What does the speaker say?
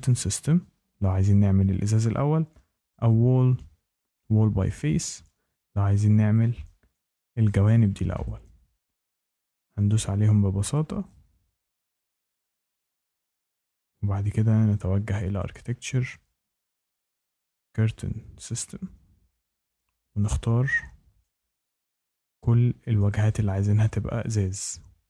سيستم لو عايزين نعمل الازاز الاول، او وول باي فيس لو عايزين نعمل الجوانب دي الاول. هندوس عليهم ببساطة، وبعد كده نتوجه الى architecture curtain system ونختار كل الواجهات اللي عايزينها تبقى ازاز.